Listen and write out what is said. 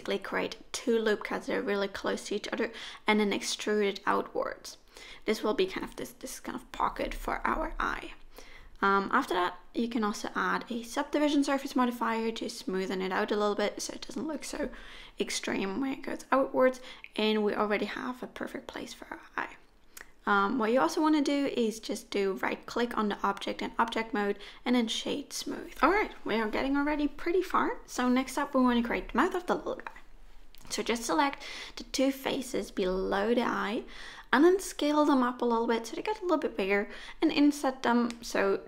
create 2 loop cuts that are really close to each other and then extrude it outwards. This will be kind of this kind of pocket for our eye. After that, you can also add a subdivision surface modifier to smoothen it out a little bit so it doesn't look so extreme when it goes outwards, and we already have a perfect place for our eye. What you also want to do is just do right click on the object in object mode and then shade smooth. Alright, we are getting already pretty far. So next up we want to create the mouth of the little guy. So just select the 2 faces below the eye and then scale them up a little bit so they get a little bit bigger and inset them so